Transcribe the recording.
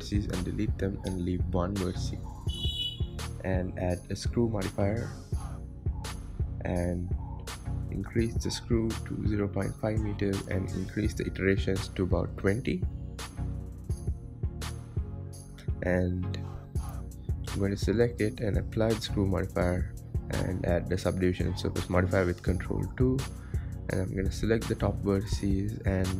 vertices and delete them and leave one vertex, and add a screw modifier and increase the screw to 0.5 meters and increase the iterations to about 20. And I'm going to select it and apply the screw modifier and add the subdivision surface modifier with Ctrl 2, and I'm going to select the top vertices and